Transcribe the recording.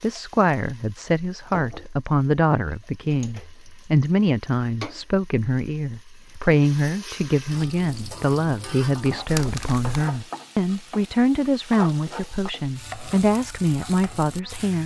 This squire had set his heart upon the daughter of the king, and many a time spoke in her ear, praying her to give him again the love he had bestowed upon her. Then return to this realm with your potion, and ask me at my father's hand.